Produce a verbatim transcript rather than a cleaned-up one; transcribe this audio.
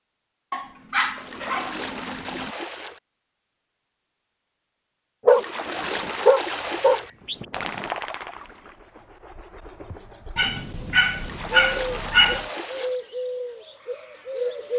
(no speech)